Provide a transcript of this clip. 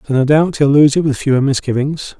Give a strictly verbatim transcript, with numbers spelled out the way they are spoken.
then no doubt he'll lose it with fewer misgivings.